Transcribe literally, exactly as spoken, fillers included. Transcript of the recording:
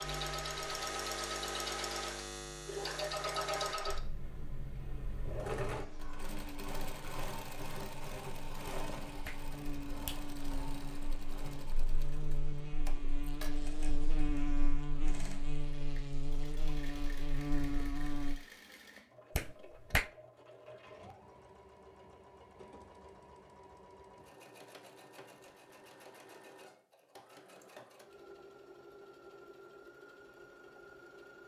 (no speech)